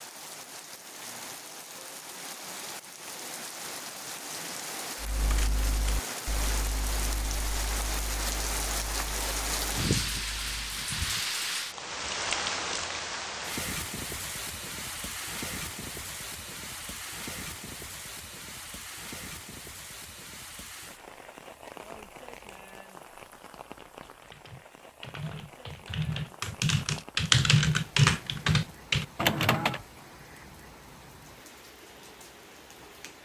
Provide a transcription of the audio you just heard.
(no speech)